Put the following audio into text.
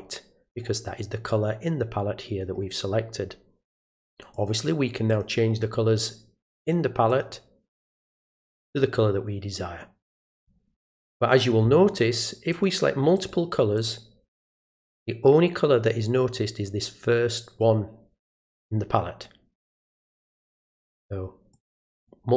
white, because that is the color in the palette here that we've selected. Obviously, we can now change the colors in the palette to the color that we desire. But as you will notice, if we select multiple colors, the only color that is noticed is this first one in the palette. So